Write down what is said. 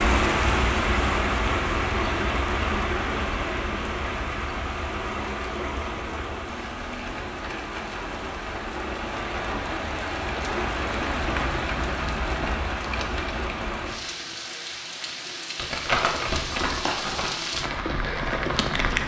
(no speech)